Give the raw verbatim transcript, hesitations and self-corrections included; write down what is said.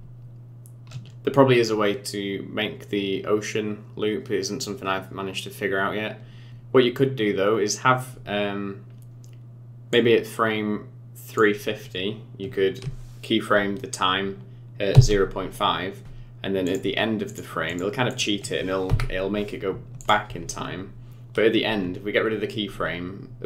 There probably is a way to make the ocean loop. It isn't something I've managed to figure out yet. What you could do though is have, um, maybe at frame three fifty, you could keyframe the time at zero point five, and then at the end of the frame, it'll kind of cheat it and it'll, it'll make it go back in time. But at the end, if we get rid of the keyframe,